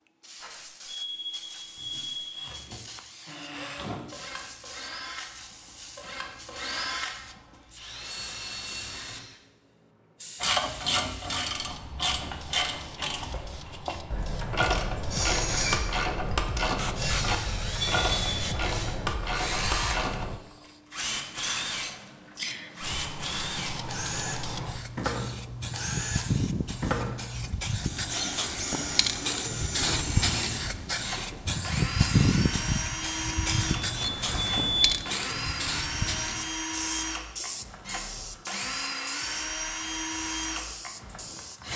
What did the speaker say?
(no speech)